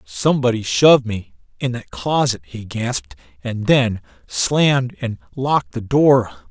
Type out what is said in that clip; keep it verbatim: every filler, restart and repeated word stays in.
"Somebody shoved me in that closet," he gasped, and then slammed and locked the door.